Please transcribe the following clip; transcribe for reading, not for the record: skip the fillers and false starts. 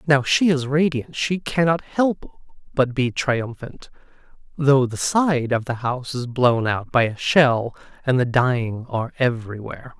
Now she is radiant. She cannot help but be triumphant, though the side of the house is blown out by a shell and the dying are everywhere.